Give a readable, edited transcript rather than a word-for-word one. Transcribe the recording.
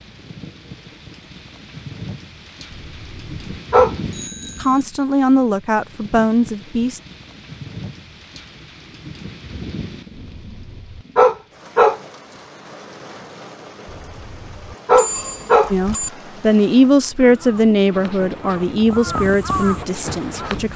Constantly on the lookout for bones of beasts. Then the evil spirits of the neighborhood are the evil spirits from a distance, which